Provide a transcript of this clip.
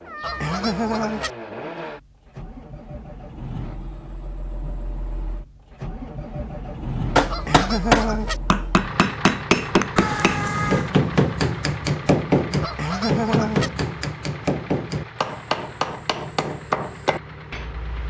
(no speech)